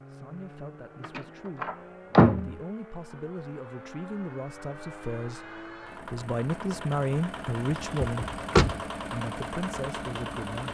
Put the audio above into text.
Sonia felt that this was true. The only possibility of retrieving the Rostovs' affairs was by Nicholas marrying a rich woman, and that the princess was a good man.